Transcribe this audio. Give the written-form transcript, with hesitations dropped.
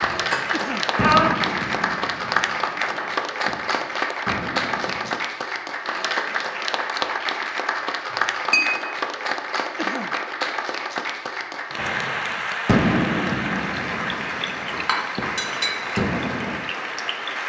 (no speech)